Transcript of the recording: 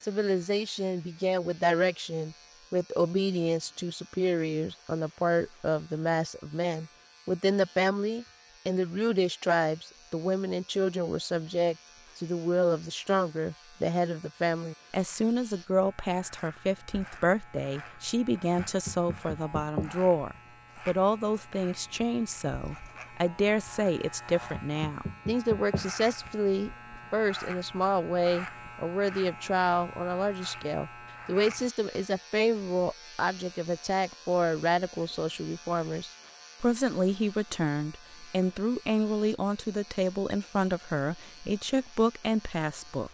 Civilization began with direction, with obedience to superiors on the part of the mass of men. Within the family and the rudest tribes, the women and children were subject to the will of the stronger, the head of the family. As soon as a girl passed her 15th birthday, she began to sew for the bottom drawer. But all those things changed, so I dare say it's different now. Things that work successfully first in a small way are worthy of trial on a larger scale. The wage system is a favorable object of attack for radical social reformers. Presently he returned and threw angrily onto the table in front of her a checkbook and passbook.